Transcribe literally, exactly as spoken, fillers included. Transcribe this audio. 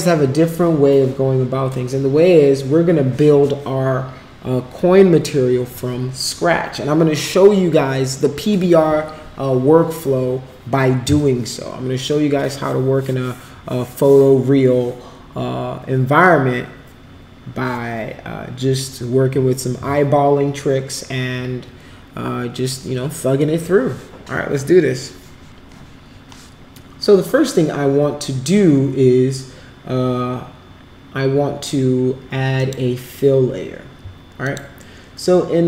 have a different way of going about things, and the way is we're going to build our uh, coin material from scratch, and I'm going to show you guys the P B R uh, workflow by doing so. I'm going to show you guys how to work in a, a photo real uh, environment by uh, just working with some eyeballing tricks and uh, just, you know, thugging it through. All right, let's do this. So the first thing I want to do is uh, I want to add a fill layer. All right, so in